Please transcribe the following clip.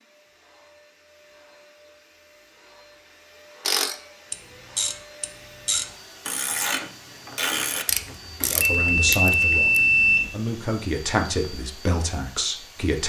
Up around the side of the rock, and Mukoki attacked it with his belt axe.